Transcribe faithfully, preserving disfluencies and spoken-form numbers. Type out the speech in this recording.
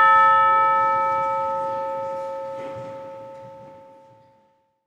(no speech)